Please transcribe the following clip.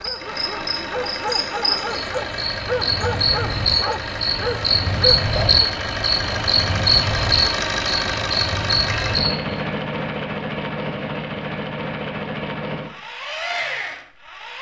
(no speech)